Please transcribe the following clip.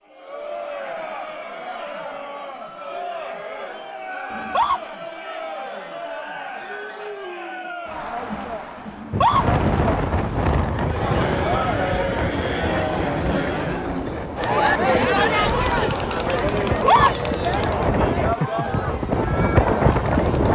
(no speech)